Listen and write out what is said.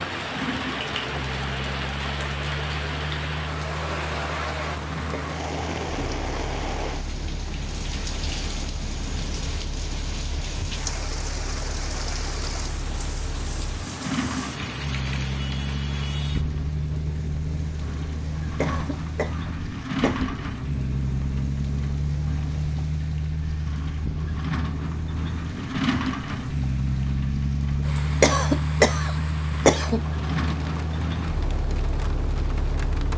(no speech)